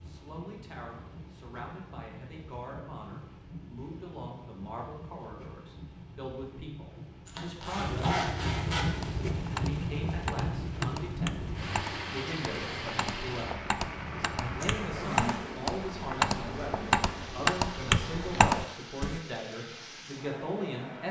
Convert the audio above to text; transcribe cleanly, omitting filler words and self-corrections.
Slowly Tara, surrounded by a heavy guard of honor, moved along the marble corridors filled with people. His progress was easy, and he came at last, undetected, to the windows of the dwelling. Laying aside all of his harness and weapons, other than a single belt supporting a dagger, the Gatholian